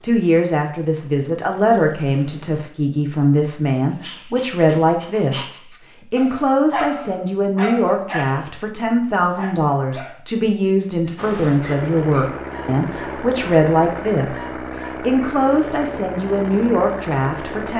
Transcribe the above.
2 years after this visit, a letter came to Tuskegee from this man, which read like this: "Enclosed I send you a New York draft for $10,000 to be used in furtherance of your work," which read like this: "Enclosed I send you a New York draft for